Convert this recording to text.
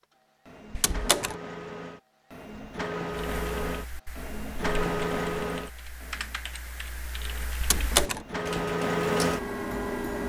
(no speech)